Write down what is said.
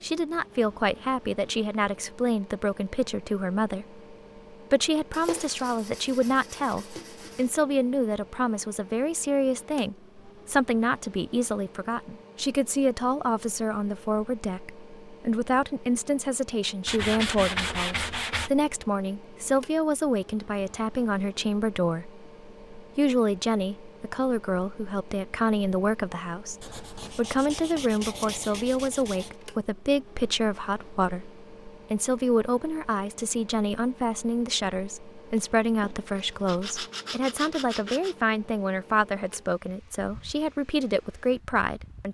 She did not feel quite happy that she had not explained the broken pitcher to her mother. But she had promised Estrella that she would not tell, and Sylvia knew that a promise was a very serious thing, something not to be easily forgotten. She could see a tall officer on the forward deck, and without an instant's hesitation she ran toward him. The next morning, Sylvia was awakened by a tapping on her chamber door. Usually Jenny, the color girl who helped Aunt Connie in the work of the house, would come into the room before Sylvia was awake with a big pitcher of hot water, and Sylvia would open her eyes to see Jenny unfastening the shutters and spreading out the fresh clothes. It had sounded like a very fine thing when her father had spoken it, so she had repeated it with great pride.